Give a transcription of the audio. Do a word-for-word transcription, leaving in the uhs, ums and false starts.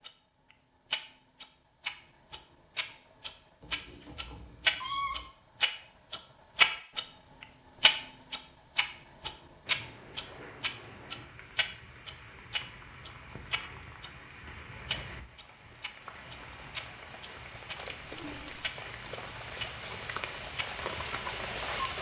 (no speech)